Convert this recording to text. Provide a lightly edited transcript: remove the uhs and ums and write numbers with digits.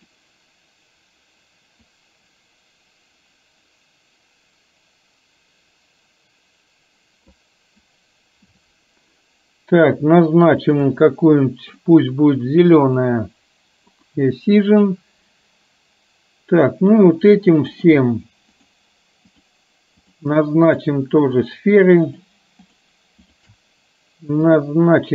Так, назначим какую-нибудь, пусть будет зеленая Decision. Так, ну и вот этим всем назначим тоже сферы. Назначим